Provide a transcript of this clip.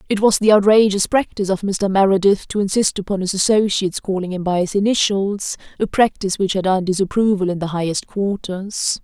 It was the outrageous practice of Mr. Meredith to insist upon his associates calling him by his initials, a practice which had earned disapproval in the highest quarters.